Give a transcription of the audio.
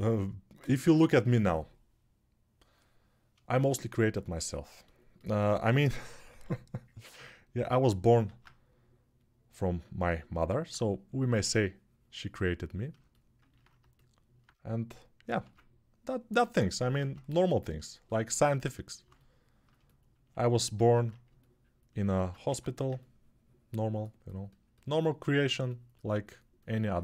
if you look at me now, I mostly created myself. I mean, yeah, I was born from my mother, so we may say she created me. And yeah, that things, I mean, normal things, like scientifics. I was born in a hospital, normal, you know, normal creation, like any other.